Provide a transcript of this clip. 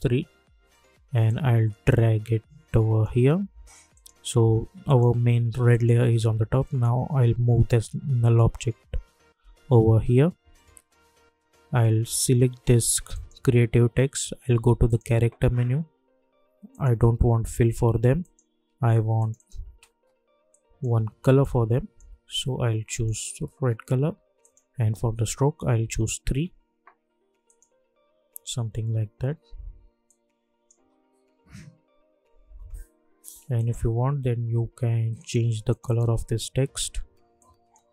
3 and I'll drag it over here. So our main red layer is on the top. Now I'll move this null object over here. I'll select this creative text. I'll go to the character menu. I don't want fill for them. I want one color for them. So I'll choose red color, and for the stroke I'll choose 3, something like that. And if you want, then you can change the color of this text.